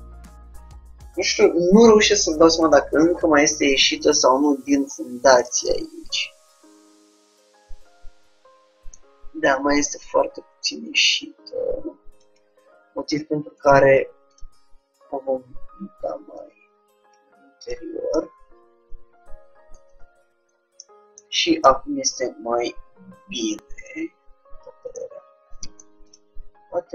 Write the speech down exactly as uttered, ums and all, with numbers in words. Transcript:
Nu știu, nu reușesc să-mi dau seama dacă încă mai este ieșită sau nu din fundație aici. Da, mai este foarte puțin ieșită. Motiv pentru care o vom muta mai interior. Și acum este mai bine.